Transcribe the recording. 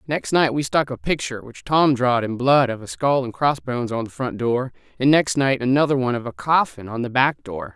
Next night, we stuck a picture, which Tom drawed in blood, of a skull and crossbones on the front door, and next night another one of a coffin on the back door.